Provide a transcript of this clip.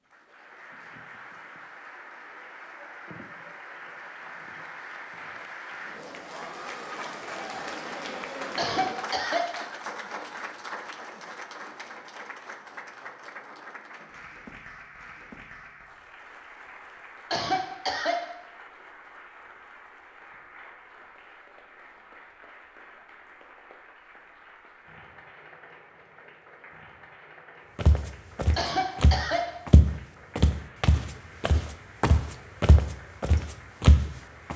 (no speech)